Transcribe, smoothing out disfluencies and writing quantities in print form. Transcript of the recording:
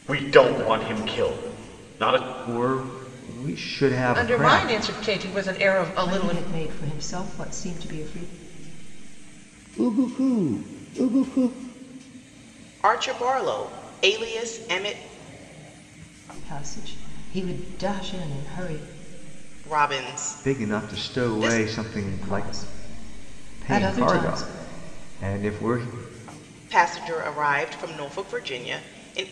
We don't want him killed. Or we should have undermined insertated with an air of a little... He made for himself what seemed to be a free... Archer Barlow, alias Emmett... Passage. He would dash in and hurry. Robbins. Big enough to stow away something like paying cargo. And if we're... Passenger arrived from Norfolk, Virginia,